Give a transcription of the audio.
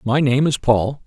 My name is Paul.